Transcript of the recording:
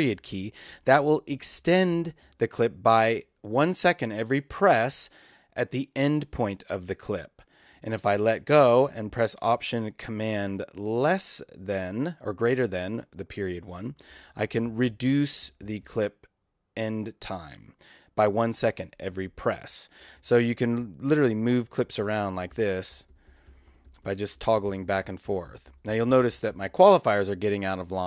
key that will extend the clip by 1 second every press at the end point of the clip. And if I let go and press Option Command less than or greater than the period 1, I can reduce the clip end time by 1 second every press. So you can literally move clips around like this by just toggling back and forth. Now you'll notice that my qualifiers are getting out of line.